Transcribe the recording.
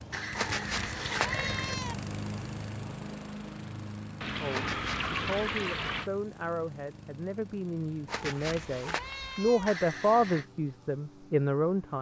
He told me that the stone arrowheads had never been in use in their day, nor had their fathers used them in their own time.